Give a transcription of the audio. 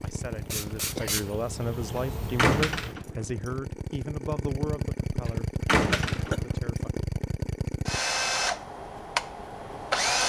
I said I'd give this tiger the lesson of his life, demoted, as he heard, even above the whir of the propeller, the terrifying